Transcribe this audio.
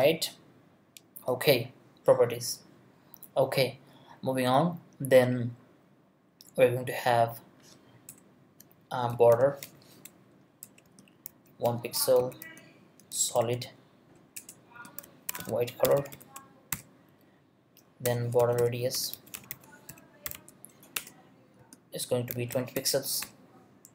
right? Okay, properties. Okay, moving on, then we're going to have border 1 pixel, solid white color, then border radius is going to be 20 pixels,